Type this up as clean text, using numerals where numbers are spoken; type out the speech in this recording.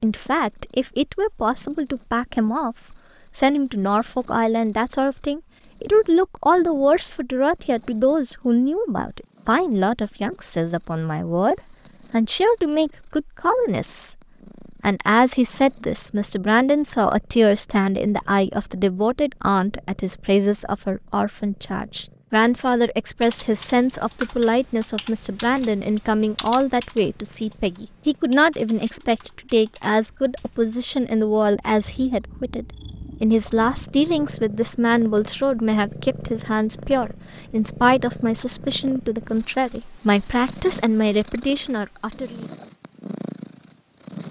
In fact, if it were possible to pack him off, send him to Norfolk Island, that sort of thing, it would look all the worse for Dorothea to those who knew about it. Fine lot of youngsters, upon my word, and sure to make good colonists. And as he said this, Mr. Brandon saw a tear stand in the eye of the devoted aunt at his praises of her orphan charge. Grandfather expressed his sense of the politeness of Mr. Brandon in coming all that way to see Peggy. He could not even expect to take as good a position in the world as he had quitted. In his last dealings with this man, Bulstrode may have kept his hands pure, in spite of my suspicion to the contrary. My practice and my reputation are utterly